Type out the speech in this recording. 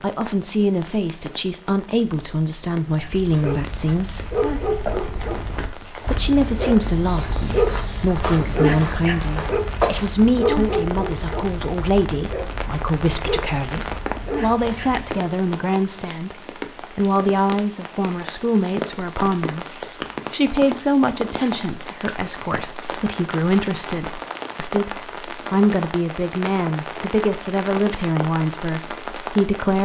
I often see in her face that she's unable to understand my feeling about things. But she never seems to laugh at me, nor think of me unkindly. It was me taught him mothers are called old lady, Michael whispered to Curly. While they sat together in the grandstand, and while the eyes of former schoolmates were upon them, she paid so much attention to her escort that he grew interested. I'm gonna be a big man, the biggest that ever lived here in Winesburg, he declared.